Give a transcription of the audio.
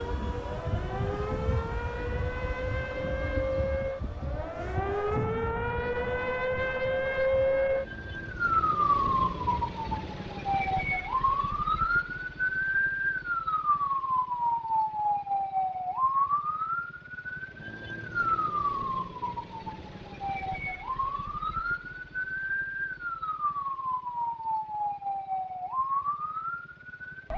(no speech)